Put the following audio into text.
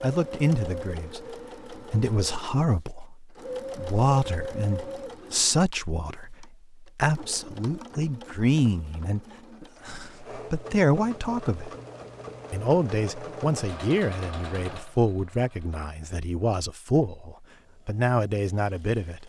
I looked into the graves, and it was horrible. Water, and such water. Absolutely green, but there, why talk of it? In old days, once a year at any rate, a fool would recognize that he was a fool. But nowadays, not a bit of it.